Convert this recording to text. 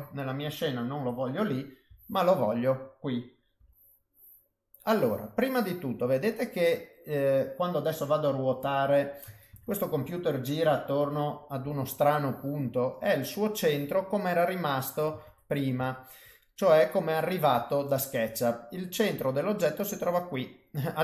nella mia scena non lo voglio lì, ma lo voglio qui. Allora, prima di tutto, vedete che quando adesso vado a ruotare, questo computer gira attorno ad uno strano punto, è il suo centro come era rimasto prima, cioè come è arrivato da SketchUp. Il centro dell'oggetto si trova qui.